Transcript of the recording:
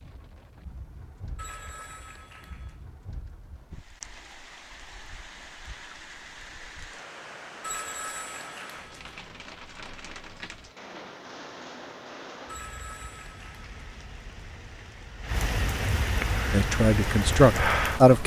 They tried to construct out of